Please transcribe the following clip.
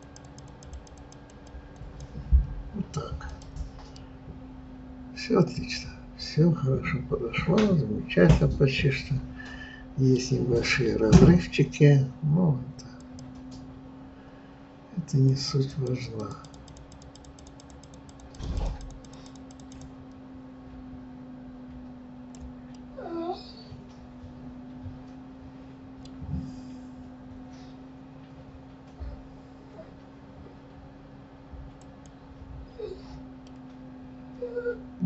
Вот так. Все отлично. Все хорошо подошло, замечательно почти что. Есть небольшие разрывчики, но это не суть важна.